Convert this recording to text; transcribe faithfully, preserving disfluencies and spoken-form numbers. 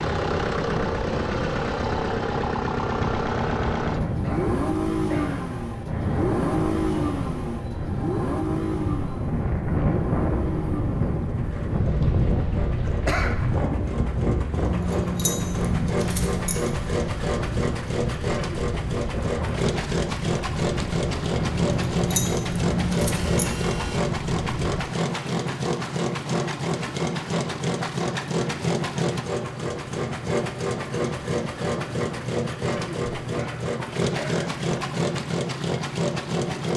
(no speech)